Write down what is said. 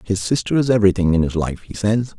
His sister is everything in his life, he says.